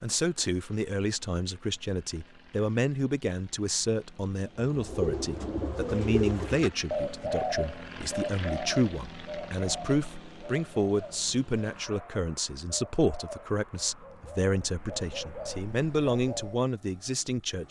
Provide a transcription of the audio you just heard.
And so too, from the earliest times of Christianity, there were men who began to assert on their own authority that the meaning they attribute to the doctrine is the only true one, and as proof, bring forward supernatural occurrences in support of the correctness of their interpretation. See, men belonging to one of the existing churches